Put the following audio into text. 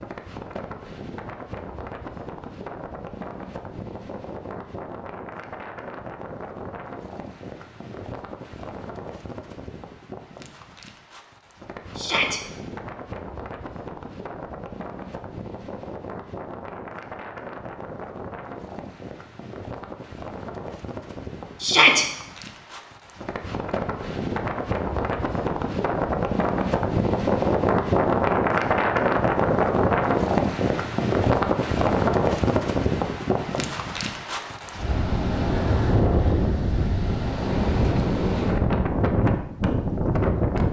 Shit! Shit!